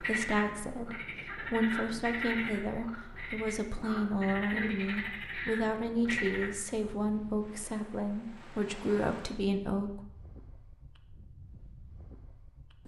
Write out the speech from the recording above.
His dad said, "When first I came hither, it was a plain all around me, without any trees save one oak sapling, which grew up to be an oak